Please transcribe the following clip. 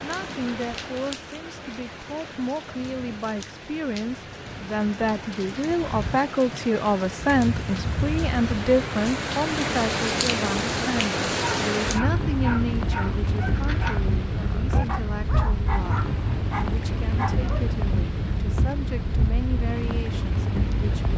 Nothing, therefore, seems to be taught more clearly by experience than that the will or faculty of assent is free and different from the faculty of understanding. There is nothing in nature which is contrary to this intellectual law, and which can take it away, which is subject to many variations, and which